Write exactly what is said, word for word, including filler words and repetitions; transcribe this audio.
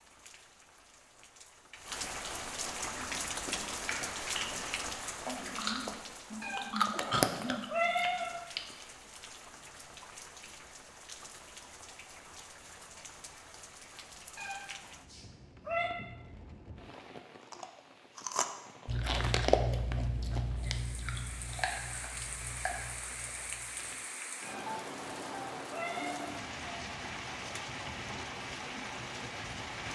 (no speech)